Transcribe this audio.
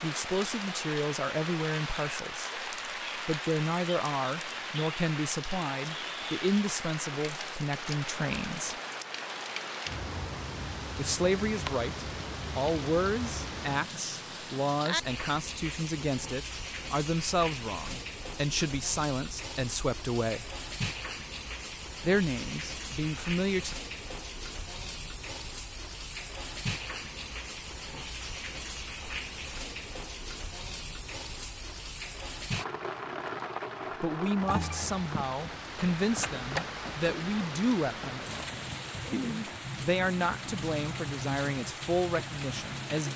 The explosive materials are everywhere in parcels, but there neither are, nor can be supplied, the indispensable connecting trains. If slavery is right, all words, acts, laws, and constitutions against it are themselves wrong, and should be silenced and swept away. Their names, being familiar to but we must somehow convince them that we do let them alone. They are not to blame for desiring its full recognition, as